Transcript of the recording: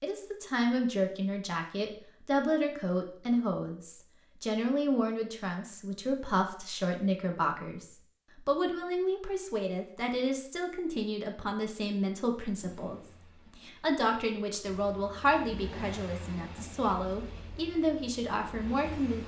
It is the time of jerkin or jacket, doublet or coat, and hose, generally worn with trunks which were puffed short knickerbockers, but would willingly persuade us that it is still continued upon the same mental principles, a doctrine which the world will hardly be credulous enough to swallow, even though he should offer more convincing